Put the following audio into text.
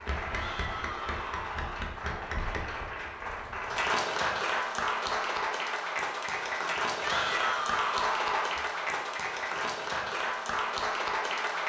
(no speech)